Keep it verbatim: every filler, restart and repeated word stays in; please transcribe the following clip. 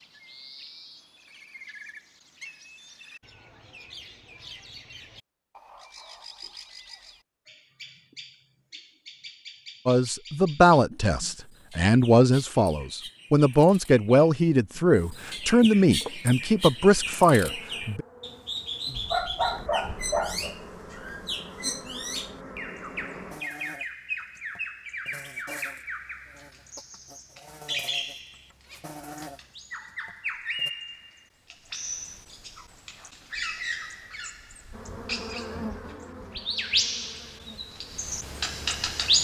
Was the ballot test, and was as follows. When the bones get well heated through, turn the meat and keep a brisk fire.